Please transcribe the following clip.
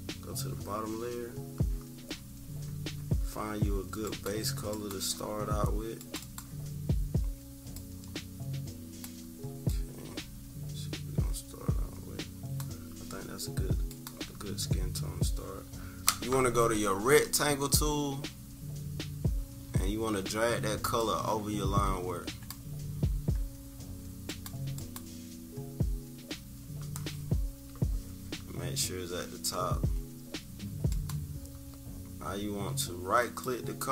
Go to the bottom layer. Find you a good base color to start out with. Okay, so we're gonna start out with. I think that's a good skin tone to start. You want to go to your rectangle tool, and you want to drag that color over your line work. Make sure it's at the top. Now you want to right click the color.